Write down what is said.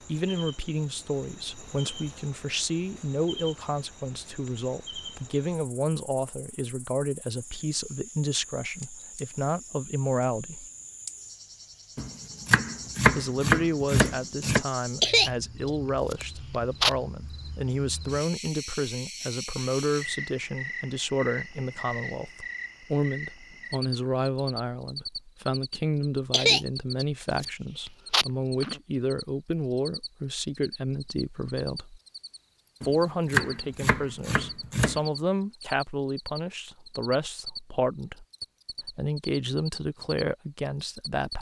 Even in repeating stories, whence we can foresee no ill consequence to result, the giving of one's author is regarded as a piece of indiscretion, if not of immorality. His liberty was at this time as ill-relished by the Parliament, and he was thrown into prison as a promoter of sedition and disorder in the Commonwealth. Ormond, on his arrival in Ireland, found the kingdom divided into many factions, among which either open war or secret enmity prevailed. 400 were taken prisoners, some of them capitally punished, the rest pardoned, and engaged them to declare against that